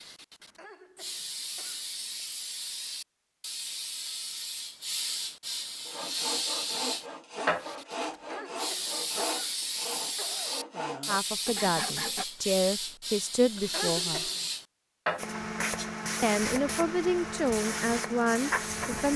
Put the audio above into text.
Half of the garden. Cheers, he stood before her. Then, in a forbidding tone, as one who